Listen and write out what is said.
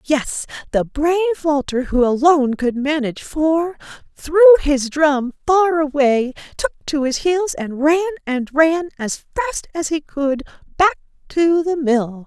Yes, the brave Walter, who alone could manage 4, threw his drum far away, took to his heels, and ran as fast as he could back to the mill.